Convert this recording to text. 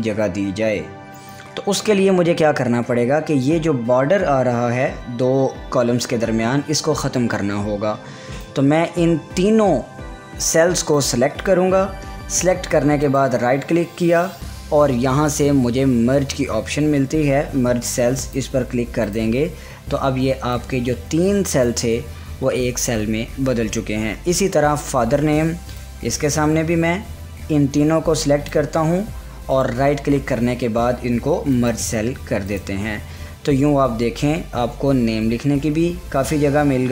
जगह दी जाए। तो उसके लिए मुझे क्या करना पड़ेगा कि ये जो बॉर्डर आ रहा है 2 कॉलम्स के दरमियान, इसको ख़त्म करना होगा। तो मैं इन तीनों सेल्स को सिलेक्ट करूँगा। सिलेक्ट करने के बाद राइट क्लिक किया और यहाँ से मुझे मर्ज की ऑप्शन मिलती है, मर्ज सेल्स, इस पर क्लिक कर देंगे तो अब ये आपके जो 3 सेल थे वो एक सेल में बदल चुके हैं। इसी तरह फादर नेम, इसके सामने भी मैं इन तीनों को सिलेक्ट करता हूँ और राइट क्लिक करने के बाद इनको मर्ज सेल कर देते हैं। तो यूँ आप देखें, आपको नेम लिखने की भी काफ़ी जगह मिल